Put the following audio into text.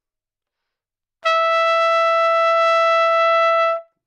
(no speech)